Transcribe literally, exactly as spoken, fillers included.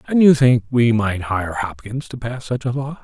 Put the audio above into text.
And you think we might hire Hopkins to pass such a law?